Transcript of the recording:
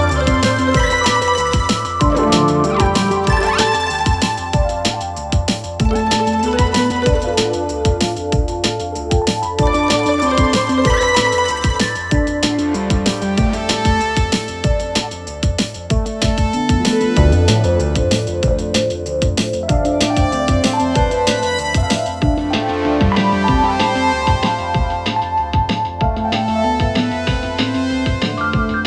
(no speech)